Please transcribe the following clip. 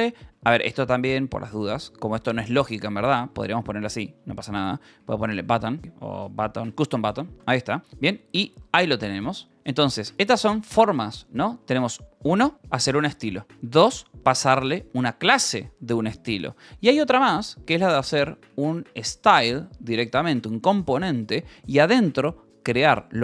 A ver, esto también, por las dudas, como esto no es lógica en verdad, podríamos ponerlo así, no pasa nada. Puedo ponerle button o button, custom button, ahí está. Bien, y ahí lo tenemos. Entonces, estas son formas, ¿no? Tenemos 1, hacer un estilo. 2, pasarle una clase de un estilo. Y hay otra más, que es la de hacer un style directamente, un componente, y adentro crear